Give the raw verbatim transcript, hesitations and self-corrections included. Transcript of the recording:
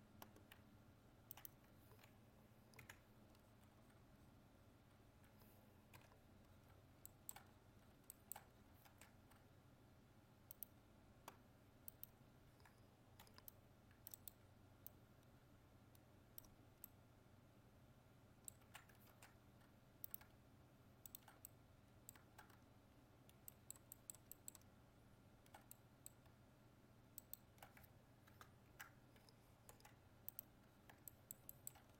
(no speech)